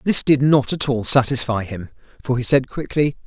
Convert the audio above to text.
This did not at all satisfy him, for he said quickly,